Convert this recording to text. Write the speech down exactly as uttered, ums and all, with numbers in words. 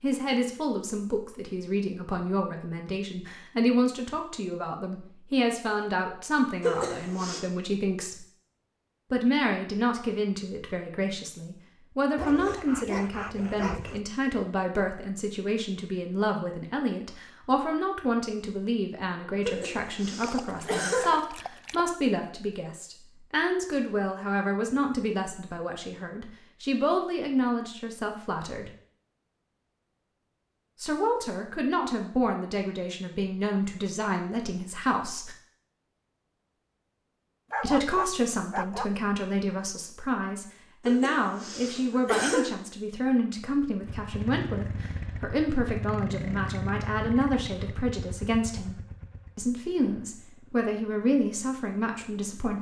His head is full of some books that he is reading upon your recommendation, and he wants to talk to you about them. He has found out something or other in one of them which he thinks... But Mary did not give in to it very graciously, whether from not considering Captain Benwick entitled by birth and situation to be in love with an Elliot, or from not wanting to believe Anne a greater attraction to Uppercross than herself, must be left to be guessed. Anne's goodwill, however, was not to be lessened by what she heard. She boldly acknowledged herself flattered. Sir Walter could not have borne the degradation of being known to design letting his house. It had cost her something to encounter Lady Russell's surprise, and now, if she were by any chance to be thrown into company with Captain Wentworth, her imperfect knowledge of the matter might add another shade of prejudice against him. His feelings, whether he were really suffering much from disappointment